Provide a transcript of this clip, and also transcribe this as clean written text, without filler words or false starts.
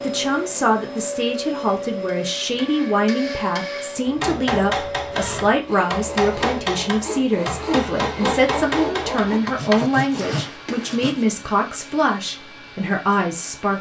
The chums saw that the stage had halted where a shady, winding path seemed to lead up a slight rise through a plantation of cedars. Evelyn and said something in turn in her own language which made Miss Cox flush and her eyes sparkle.